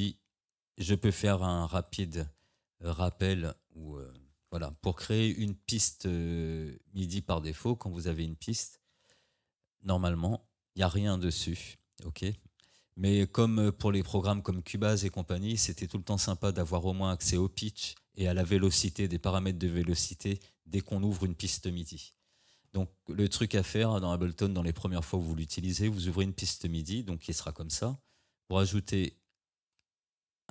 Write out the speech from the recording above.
Je peux faire un rapide rappel où, voilà, pour créer une piste MIDI par défaut, quand vous avez une piste, normalement, il n'y a rien dessus. Okay, mais comme pour les programmes comme Cubase et compagnie, c'était tout le temps sympa d'avoir au moins accès au pitch et à la vélocité, des paramètres de vélocité dès qu'on ouvre une piste MIDI. Donc le truc à faire dans Ableton, dans les premières fois où vous l'utilisez, vous ouvrez une piste MIDI, donc qui sera comme ça. Vous rajoutez